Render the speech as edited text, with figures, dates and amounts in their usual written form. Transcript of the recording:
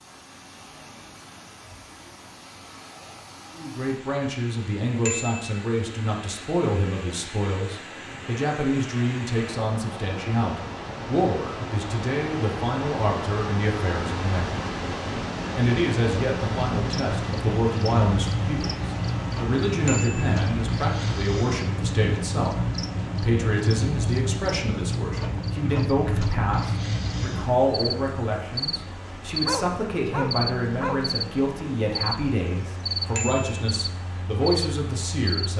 Great branches of the Anglo-Saxon race do not despoil him of his spoils. The Japanese dream takes on substantiality. War is today the final arbiter in the affairs of man. And it is as yet the final test of the worthwhileness of peoples. The religion of Japan is practically a worship of the state itself. Patriotism is the expression of this worship. She would invoke the past, recall old recollections. She would supplicate him by the remembrance of guilty yet happy days. From righteousness, the voices of the seers